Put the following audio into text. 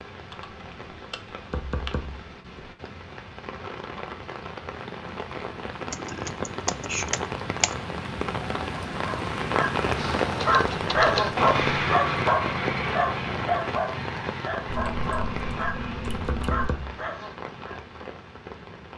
(no speech)